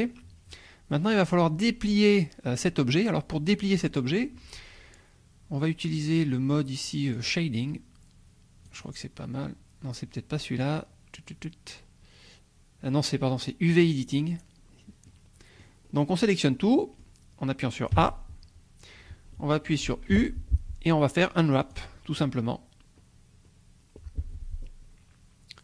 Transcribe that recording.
Maintenant, il va falloir déplier cet objet. Alors pour déplier cet objet, on va utiliser le mode ici Shading. Je crois que c'est pas mal. Non, c'est peut-être pas celui-là. Ah non, c'est UV Editing. Donc on sélectionne tout, en appuyant sur A. On va appuyer sur U et on va faire Unwrap, tout simplement.